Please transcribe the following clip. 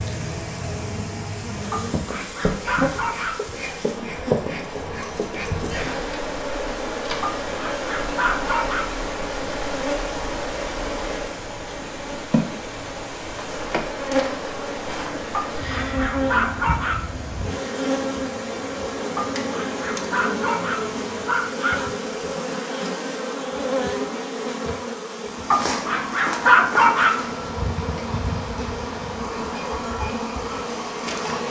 (no speech)